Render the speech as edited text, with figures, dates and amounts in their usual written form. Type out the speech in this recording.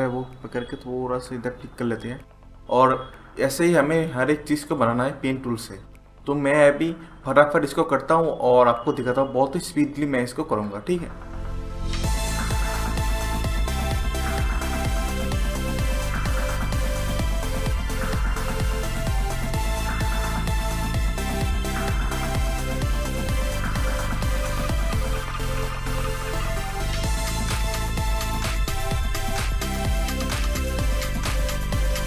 वो पकड़ के थोड़ा सा इधर ठीक कर लेते हैं। और ऐसे ही हमें हर एक चीज़ को बनाना है पेन टूल से। तो मैं अभी फटाफट इसको करता हूँ और आपको दिखाता हूँ, बहुत ही स्पीडली मैं इसको करूँगा, ठीक है।